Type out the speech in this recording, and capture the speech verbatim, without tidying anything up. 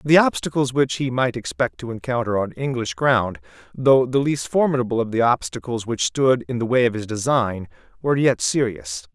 The obstacles which he might expect to encounter on English ground, though the least formidable of the obstacles which stood in the way of his design, were yet serious.